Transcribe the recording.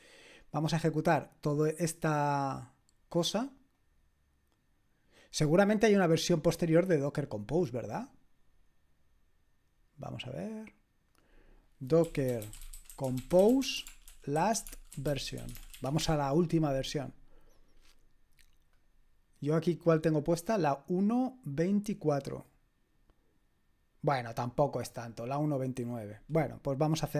Vamos a ejecutar toda esta cosa. Seguramente hay una versión posterior de Docker Compose, ¿verdad? Vamos a ver. Docker Compose last version. Vamos a la última versión. Yo aquí, ¿cuál tengo puesta? La 1.24. Bueno, tampoco es tanto, la 1.29. Bueno, pues vamos a hacer